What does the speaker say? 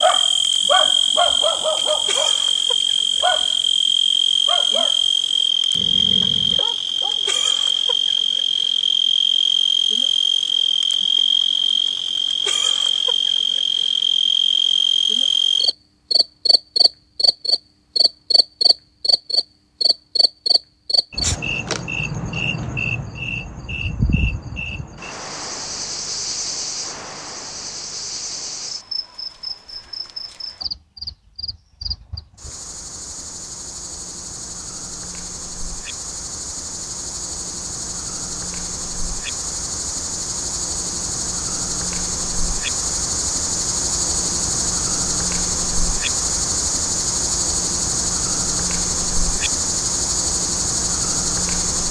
(no speech)